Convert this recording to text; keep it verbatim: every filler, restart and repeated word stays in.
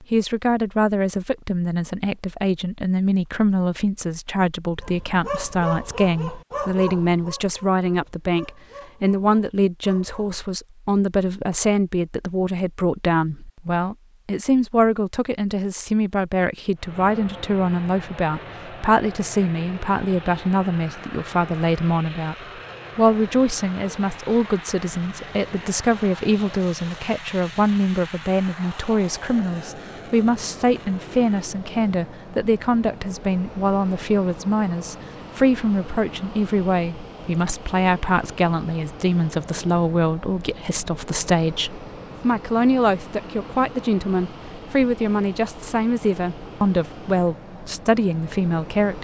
He is regarded rather as a victim than as an active agent in the many criminal offences chargeable to the account of Starlight's gang. The leading man was just riding up the bank, and the one that led Jim's horse was on the bit of a sandbed that the water had brought down. Well, it seems Warrigal took it into his semi-barbaric head to ride into Turon and loaf about, partly to see me and partly about another matter that your father laid him on about. While rejoicing, as must all good citizens, at the discovery of evildoers and the capture of one member of a band of notorious criminals, we must state in fairness and candour that their conduct has been, while on the field as miners, free from reproach in every way. We must play our parts gallantly as demons of this lower world, or get hissed off the stage. My colonial oath, Dick, you're quite the gentleman, free with your money just the same as ever. Fond of, well, studying the female character.